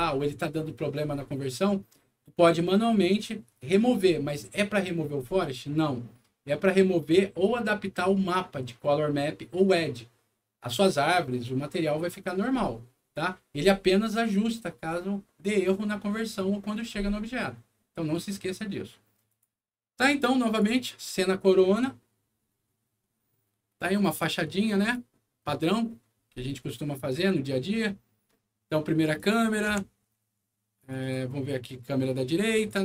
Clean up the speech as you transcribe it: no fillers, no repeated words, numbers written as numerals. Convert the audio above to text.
ou ele está dando problema na conversão, pode manualmente remover. Mas é para remover o forest? Não. É para remover ou adaptar o mapa de color map ou edge. As suas árvores, o material vai ficar normal, tá? Ele apenas ajusta caso dê erro na conversão ou quando chega no objeto. Então não se esqueça disso. Tá, então, novamente, cena corona. Tá aí uma fachadinha, né? Padrão, que a gente costuma fazer no dia a dia. Então, primeira câmera. Vamos ver aqui, câmera da direita.